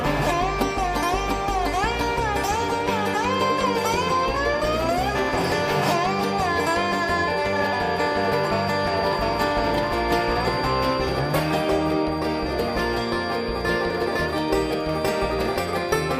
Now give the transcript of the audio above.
(no speech)